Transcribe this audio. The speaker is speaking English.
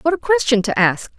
What a question to ask!